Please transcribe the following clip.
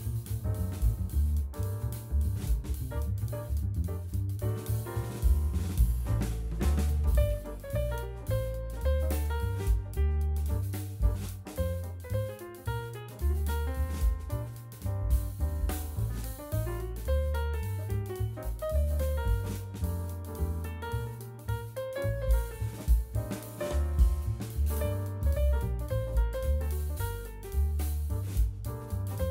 (no speech)